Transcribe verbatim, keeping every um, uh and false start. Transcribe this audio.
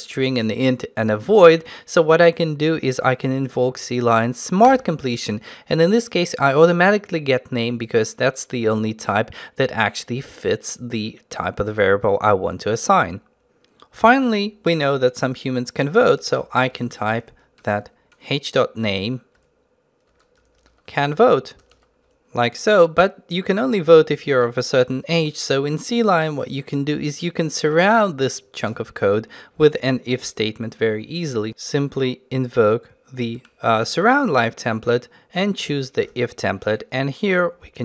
string and the int and a void. So what I can do is I can invoke cline smart completion, and in this case I automatically get name because that's the only type that actually fits the type of the variable I want to assign. Finally, we know that some humans can vote, so I can type that h.name can vote like so, but you can only vote if you're of a certain age. So in cline, what you can do is you can surround this chunk of code with an if statement very easily. Simply invoke the uh, surround live template and choose the if template, and here we can